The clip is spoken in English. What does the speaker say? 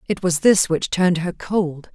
It was this which turned her cold.